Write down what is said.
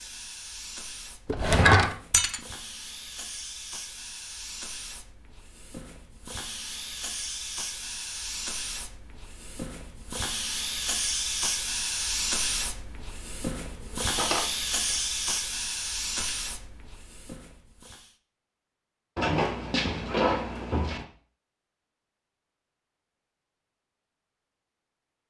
(no speech)